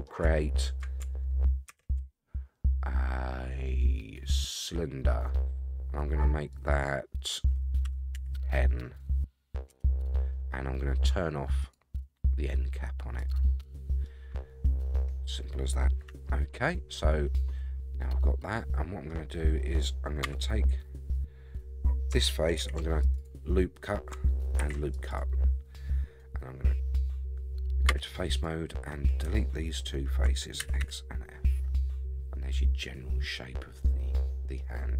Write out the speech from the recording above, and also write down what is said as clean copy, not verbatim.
create a cylinder. I'm going to make that 10. And I'm going to turn off the end cap on it. Simple as that. Okay, so now I've got that, and what I'm going to do is I'm going to take this face, I'm going to loop cut and loop cut, and I'm going to go to face mode and delete these two faces, X and F, and there's your general shape of the hand.